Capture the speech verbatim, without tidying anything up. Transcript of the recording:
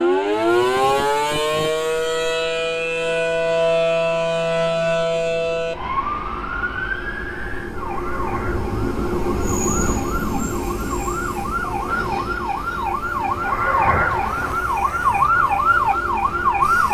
(no speech)